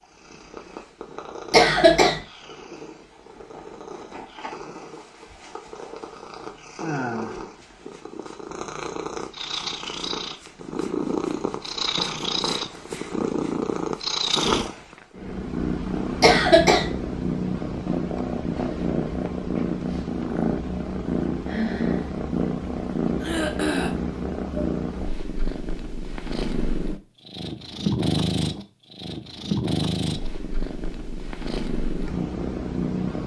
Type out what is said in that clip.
(no speech)